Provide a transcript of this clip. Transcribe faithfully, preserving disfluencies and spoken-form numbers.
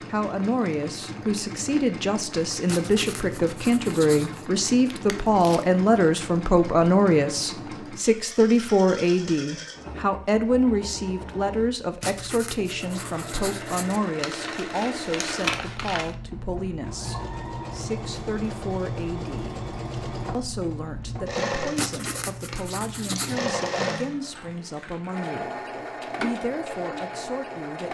How Honorius, who succeeded Justus in the bishopric of Canterbury, received the pall and letters from Pope Honorius. six thirty-four A D. How Edwin received letters of exhortation from Pope Honorius, who also sent the pall to Paulinus. six thirty-four A D. Also learnt that the poison of the Pelagian heresy again springs up among you. We therefore exhort you that